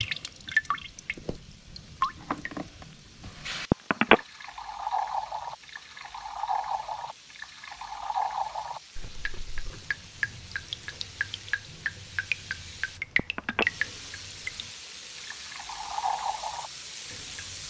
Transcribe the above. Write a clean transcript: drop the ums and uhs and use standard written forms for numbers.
(no speech)